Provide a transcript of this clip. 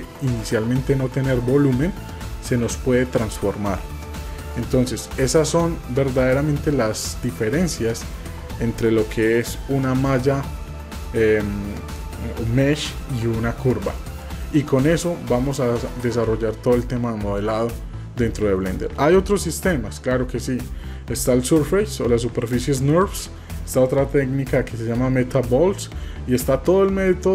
inicialmente no tener volumen, se nos puede transformar. Entonces esas son verdaderamente las diferencias entre lo que es una malla mesh y una curva, y con eso vamos a desarrollar todo el tema de modelado dentro de Blender. Hay otros sistemas, claro que sí, está el Surface o las superficies NURBS, está otra técnica que se llama Metabolts, y está todo el método